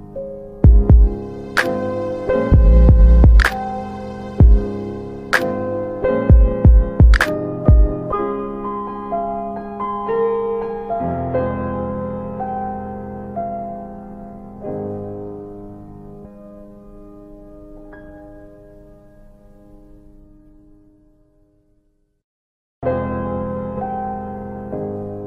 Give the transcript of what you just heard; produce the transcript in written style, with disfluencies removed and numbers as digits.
(no speech)